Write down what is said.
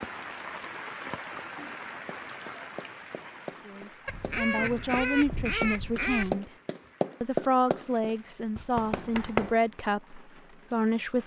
and by which all the nutrition is retained. Pour the frog's legs and sauce into the bread cup, garnish with